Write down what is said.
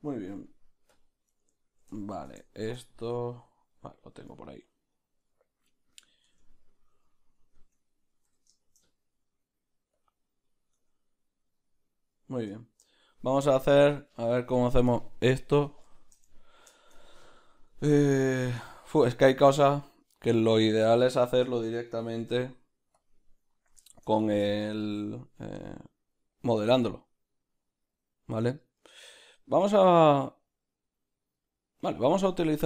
Muy bien. Vale, esto... Vale, lo tengo por ahí. Muy bien. Vamos a hacer... A ver cómo hacemos esto. Es que hay cosas que lo ideal es hacerlo directamente con el... modelándolo. ¿Vale? Vale, vamos a utilizar